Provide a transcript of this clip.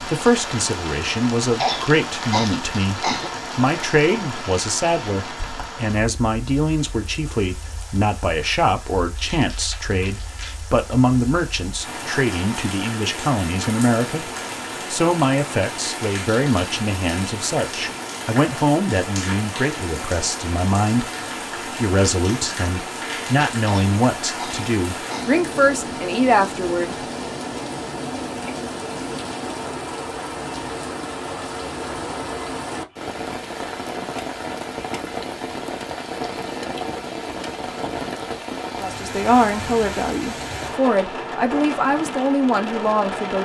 The first consideration was a great moment to me. My trade was a saddler, and as my dealings were chiefly not by a shop or chance trade, but among the merchants trading to the English colonies in America, so my effects lay very much in the hands of such. I went home that evening greatly oppressed in my mind, irresolute, and not knowing what to do. Drink first and eat afterward. As they are in color value. Horrid. I believe I was the only one who longed for the